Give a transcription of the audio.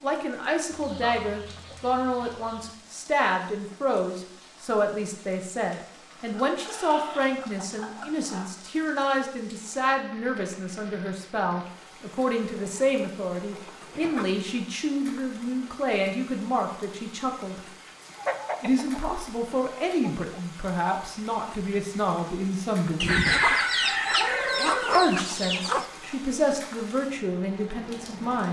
Like an icicle dagger, Goneril at once stabbed and froze, so at least they said. And when she saw frankness and innocence tyrannized into sad nervousness under her spell, according to the same authority, inly she chewed her new clay, and you could mark that she chuckled. It is impossible for any Briton, perhaps, not to be a snob in some degree. In a large sense, she possessed the virtue of independence of mind.